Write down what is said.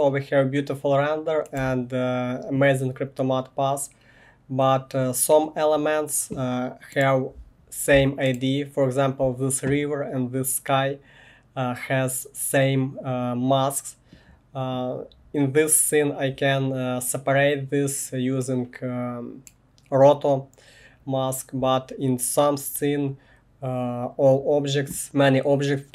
Over here beautiful render and amazing Cryptomatte path, but some elements have same ID. For example, this river and this sky has same masks. In this scene I can separate this using roto mask, but in some scene all objects, many objects